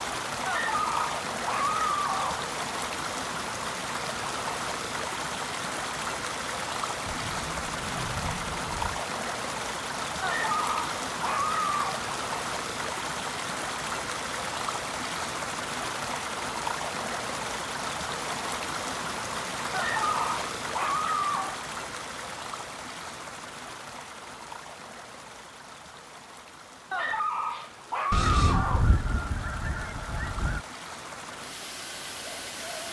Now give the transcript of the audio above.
(no speech)